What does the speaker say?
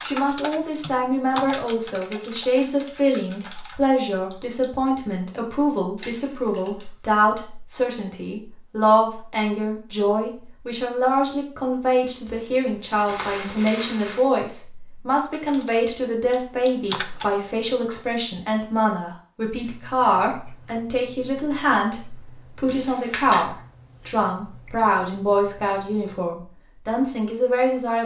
She must all this time remember also that the shades of feeling, pleasure, disappointment, approval, disapproval, doubt, certainty, love, anger, joy, which are largely conveyed to the hearing child by intonation of voice, must be conveyed to the deaf baby by facial expression and manner. Repeat car and take his little hand, put it on the car. Drum, proud in Boy Scout uniform. Dancing is a very desirable